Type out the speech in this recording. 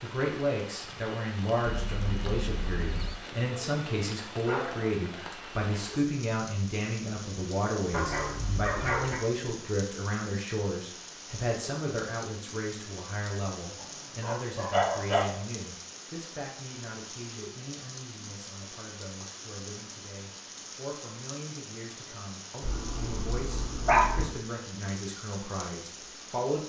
The Great Lakes that were enlarged during the glacial period, and in some cases wholly created by the scooping out and damming up of the waterways and by piling glacial drift around their shores, have had some of their outlets raised to a higher level, and others have been created anew. This fact need not occasion any uneasiness on the part of those who are living today, or for millions of years to come, in the voice which Crispin recognized as Colonel Pride's, followed